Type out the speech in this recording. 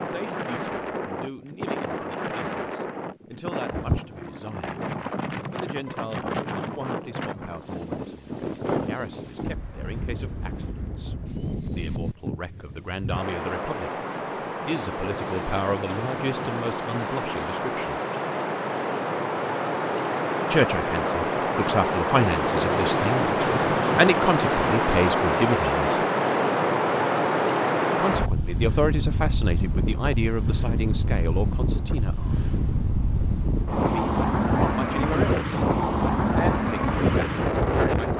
Stay in Egypt and do nearly anything else, until that much-to-be Zion, when the Gentiles will quietly swap out Mormons, and a garrison is kept there in case of accidents. The immortal wreck of the Grand Army of the Republic is a political power of the largest and most unblushing description. The Church, I fancy, looks after the finances of this thing, and it consequently pays good dividends. Consequently, the authorities are fascinated with the idea of the sliding scale or concertina arm. It means not much anywhere else, and takes 3 bands, whereas my